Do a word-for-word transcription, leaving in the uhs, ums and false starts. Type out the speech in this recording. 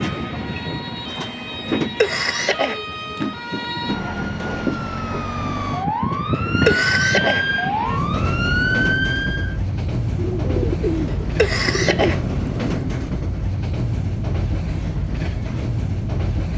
(no speech)